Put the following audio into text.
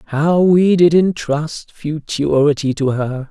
how we didn't trust futurity to her.